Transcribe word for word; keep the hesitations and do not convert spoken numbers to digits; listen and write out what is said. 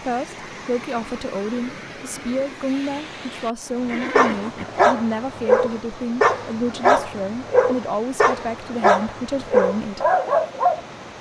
First, Loki offered to Odin the spear Gungnir, which was so wonderfully made that it never failed to hit the thing at which it was thrown, and it always got back to the hand which had thrown it.